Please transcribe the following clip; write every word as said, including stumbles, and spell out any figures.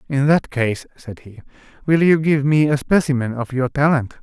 "In that case," said he, "will you give me a specimen of your talent?"